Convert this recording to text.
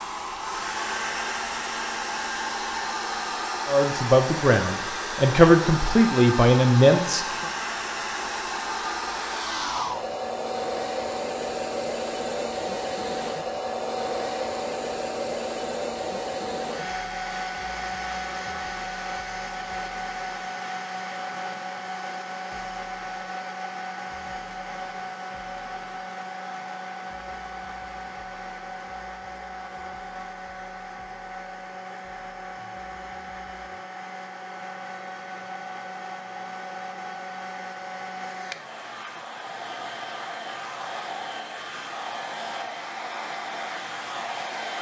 yards above the ground and covered completely by an immense